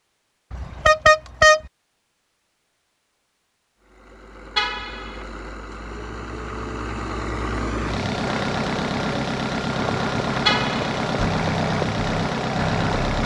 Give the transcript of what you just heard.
(no speech)